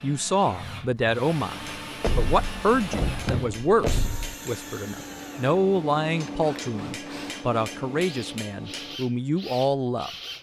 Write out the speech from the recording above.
You saw the dead Oma, but what heard you that was worse? Whispered another. No lying poltroon, but a courageous man whom you all love.